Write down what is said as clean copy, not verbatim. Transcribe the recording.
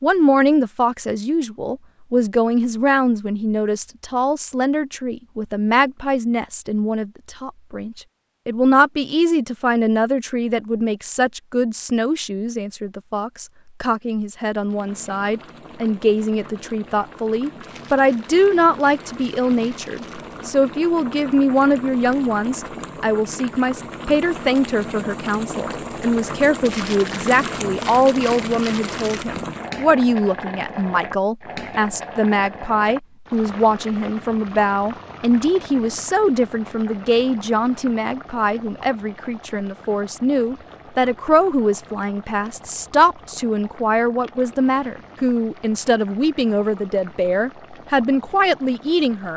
One morning the fox, as usual, was going his rounds when he noticed a tall, slender tree with a magpie's nest in one of the top branches. "It will not be easy to find another tree that would make such good snowshoes," answered the fox, cocking his head on one side and gazing at the tree thoughtfully. "But I do not like to be ill-natured, so if you will give me one of your young ones, I will seek my..." Peter thanked her for her counsel, and was careful to do exactly all the old woman had told him. "What are you looking at, Michael?" asked the magpie, who was watching him from a bough. Indeed, he was so different from the gay, jaunty magpie whom every creature in the forest knew, that a crow who was flying past stopped to inquire what was the matter, who, instead of weeping over the dead bear, had been quietly eating her.